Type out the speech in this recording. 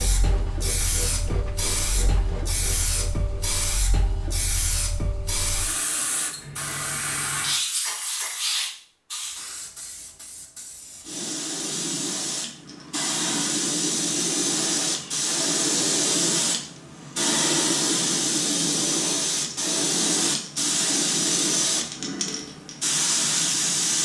(no speech)